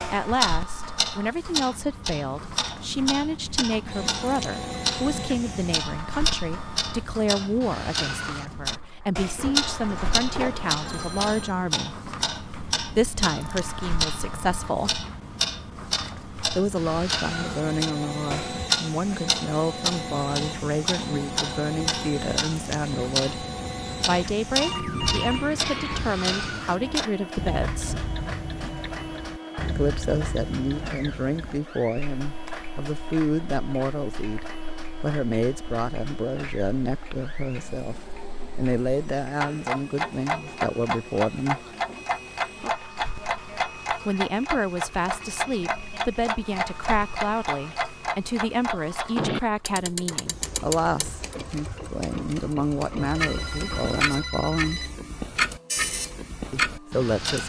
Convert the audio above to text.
At last, when everything else had failed, she managed to make her brother, who was king of the neighboring country, declare war against the emperor and besiege some of the frontier towns with a large army. This time, her scheme was successful. There was a large fire burning on the hearth, and one could smell from afar the fragrant reek of burning cedar and sandalwood. By daybreak, the empress had determined how to get rid of the beds. Calypso set meat and drink before him, of the food that mortals eat, but her maids brought ambrosia and nectar for herself, and they laid their hands on good things that were before them. When the emperor was fast asleep, the bed began to crack loudly, and to the empress each crack had a meaning. Alas, he exclaimed, among what manner of people am I fallen? So let's us